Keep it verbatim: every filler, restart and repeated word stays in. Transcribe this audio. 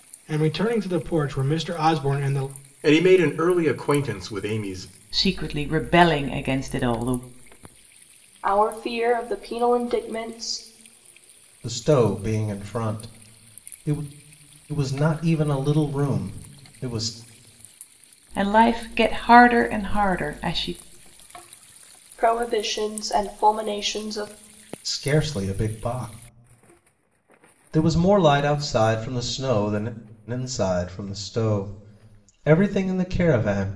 and returning to the porch where Mister Osborne and the... And he made an early acquaintance with Amy's... secretly rebelling against it all. Our fear of the penal indictments. The stove being in front. It, it was not even a little room. It was... And life get harder and harder as she... Prohibitions and fulminations of... Scarcely a big box. There was more light outside from the snow than inside from the stove. Everything in the caravan